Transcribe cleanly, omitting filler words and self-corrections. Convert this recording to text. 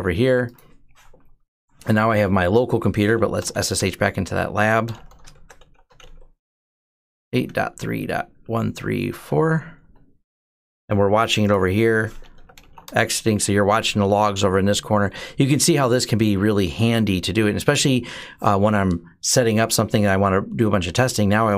over here. And now I have my local computer, but let's SSH back into that lab. 8.3.134. And we're watching it over here, exiting. So you're watching the logs over in this corner. You can see how this can be really handy to do it, and especially when I'm setting up something and I want to do a bunch of testing. Now I